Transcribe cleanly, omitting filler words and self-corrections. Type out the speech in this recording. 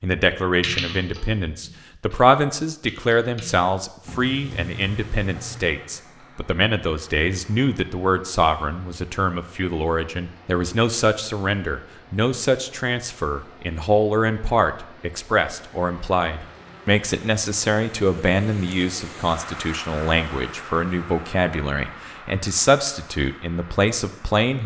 In the Declaration of Independence, the provinces declare themselves free and independent states. But the men of those days knew that the word sovereign was a term of feudal origin. There was no such surrender, no such transfer, in whole or in part, expressed or implied. Makes it necessary to abandon the use of constitutional language for a new vocabulary, and to substitute in the place of plain